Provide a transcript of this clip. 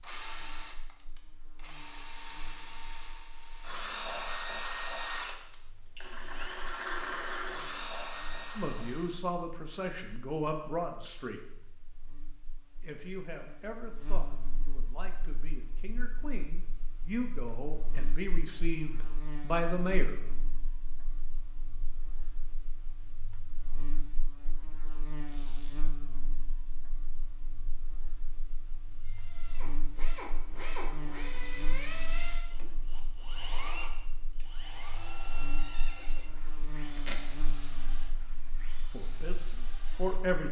Some of you saw the procession go up Broad Street. If you have ever thought you would like to be a king or queen, you go and be received by the mayor. For business, for everything.